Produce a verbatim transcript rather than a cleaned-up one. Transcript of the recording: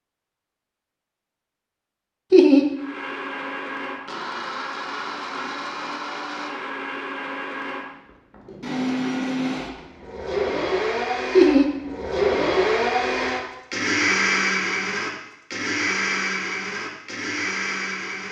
Hihi.